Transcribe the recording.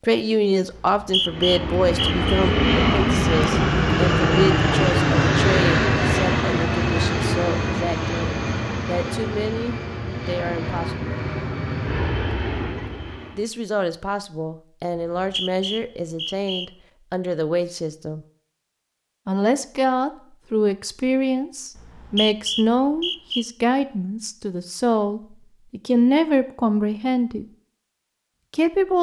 Trade unions often forbid boys to become apprentices and forbid the choice of a trade except under conditions so exacting that too many, they are impossible. This result is possible and in large measure is attained under the wage system. Unless God, through experience, makes known His guidance to the soul, it can never comprehend it. Capable